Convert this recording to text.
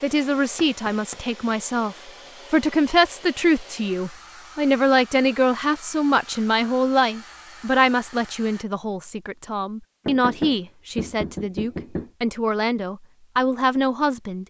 It is a receipt I must take myself. For to confess the truth to you, I never liked any girl half so much in my whole life. But I must let you into the whole secret, Tom. 'Be not he,' she said to the Duke, and to Orlando, 'I will have no husband.